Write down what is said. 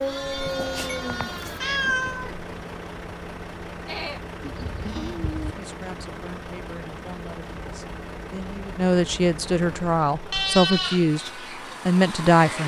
Scraps of burnt paper and a torn letter piece. Then he would know that she had stood her trial, self-accused, and meant to die for him.